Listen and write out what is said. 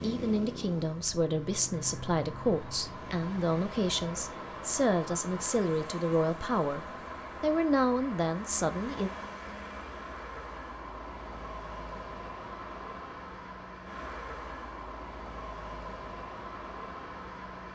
even in the kingdoms where their business supplied the courts, and on occasions served as an auxiliary to the royal power, they were now and then suddenly